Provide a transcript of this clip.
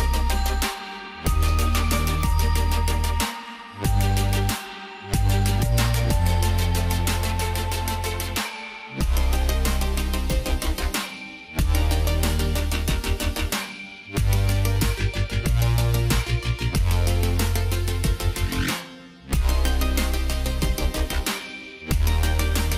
(no speech)